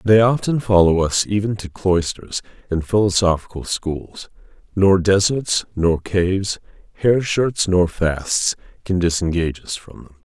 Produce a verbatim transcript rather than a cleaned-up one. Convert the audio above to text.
They often follow us even to cloisters and philosophical schools. Nor deserts, nor caves, hair shirts, nor fasts can disengage us from them.